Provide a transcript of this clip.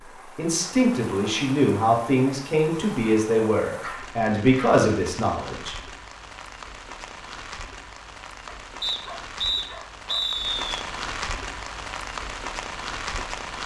Instinctively, she knew how things came to be as they were, and because of this knowledge,